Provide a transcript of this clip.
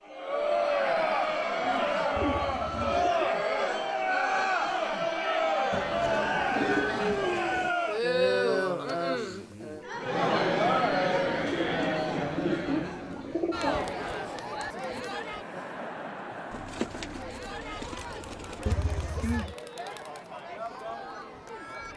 (no speech)